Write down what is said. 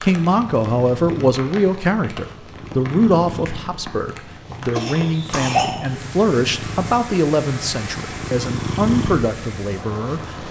King Manco, however, was a real character, the Rudolph of Habsburg, their reigning family, and flourished about the 11th century as an unproductive laborer